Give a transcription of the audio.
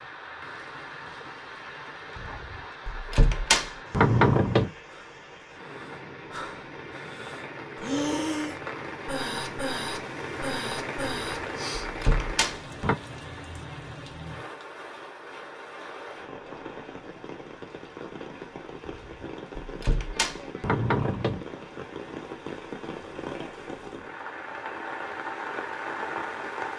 (no speech)